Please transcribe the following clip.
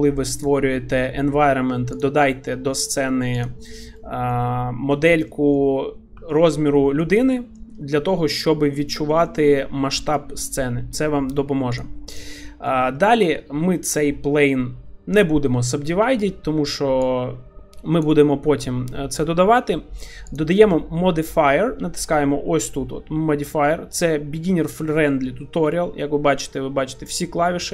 Коли ви створюєте environment, додайте до сцени модельку розміру людини для того, щоб відчувати масштаб сцени. Це вам допоможе. Далі ми цей плейн не будемо subdivided, тому що ми будемо потім це додавати. Додаємо modifier, натискаємо ось тут. Modifier. Це beginner friendly tutorial. Як ви бачите всі клавіші.